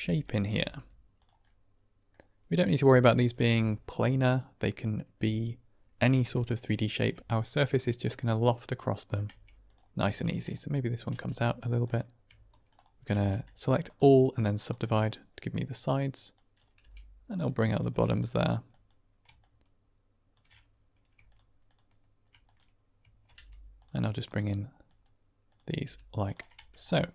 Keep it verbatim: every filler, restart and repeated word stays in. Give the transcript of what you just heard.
shape in here. We don't need to worry about these being planar. They can be any sort of three D shape. Our surface is just going to loft across them nice and easy. So maybe this one comes out a little bit. We're going to select all and then subdivide to give me the sides. And I'll bring out the bottoms there. And I'll just bring in these like so.